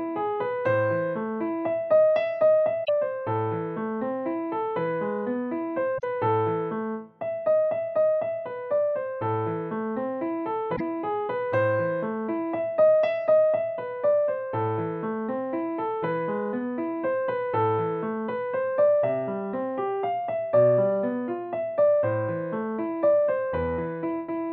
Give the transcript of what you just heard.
(no speech)